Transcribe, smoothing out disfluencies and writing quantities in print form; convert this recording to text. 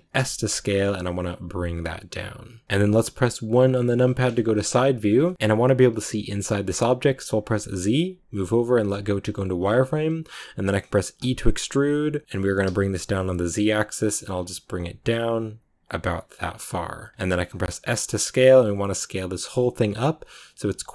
S to scale, and I want to bring that down. And then let's press 1 on the numpad to go to side view, and I want to be able to see inside this object, so I'll press Z, move over and let go to go into wireframe, and then I can press E to extrude, and we're going to bring this down on the Z axis, and I'll just bring it down about that far. And then I can press S to scale, and we want to scale this whole thing up so it's